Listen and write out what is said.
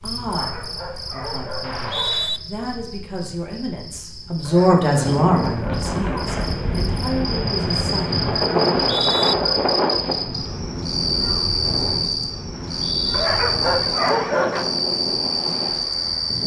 Ah, that is because your eminence, absorbed as you are by your disease, entirely loses sight of